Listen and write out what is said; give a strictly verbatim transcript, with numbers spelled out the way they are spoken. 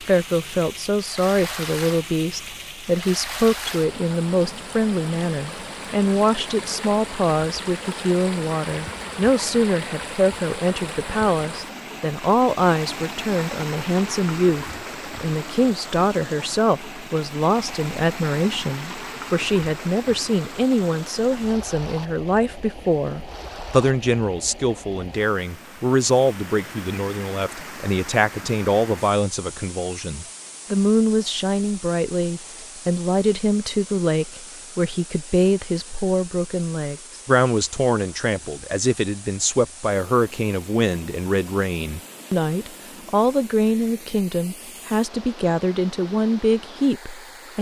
Scarecrow felt so sorry for the little beast that he spoke to it in the most friendly manner, and washed its small paws with the healing water. No sooner had Scarecrow entered the palace than all eyes were turned on the handsome youth, and the king's daughter herself was lost in admiration, for she had never seen anyone so handsome in her life before. Southern generals, skillful and daring, were resolved to break through the northern left, and the attack attained all the violence of a convulsion. The moon was shining brightly, and lighted him to the lake, where he could bathe his poor broken legs. The ground was torn and trampled, as if it had been swept by a hurricane of wind and red rain. Tonight, all the grain in the kingdom has to be gathered into one big heap,